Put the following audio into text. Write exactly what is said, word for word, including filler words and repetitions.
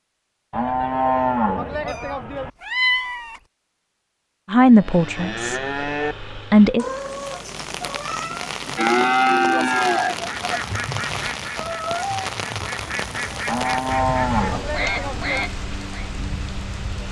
Behind the portraits, and it